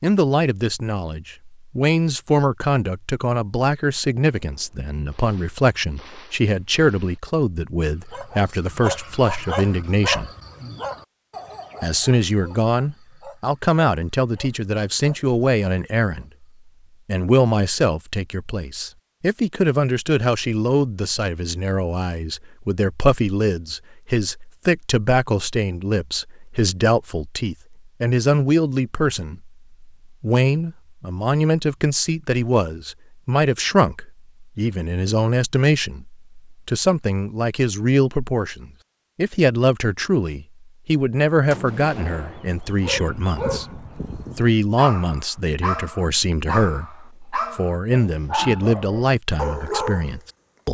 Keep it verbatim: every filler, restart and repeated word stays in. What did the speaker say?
In the light of this knowledge, Wayne's former conduct took on a blacker significance than, upon reflection, she had charitably clothed it with after the first flush of indignation. As soon as you are gone, I'll come out and tell the teacher that I've sent you away on an errand, and will myself take your place. If he could have understood how she loathed the sight of his narrow eyes, with their puffy lids, his thick tobacco-stained lips, his doubtful teeth, and his unwieldy person, Wayne, a monument of conceit that he was, might have shrunk, even in his own estimation, to something like his real proportions. If he had loved her truly, he would never have forgotten her in three short months. Three long months they had heretofore seemed to her, for in them she had lived a lifetime of experience.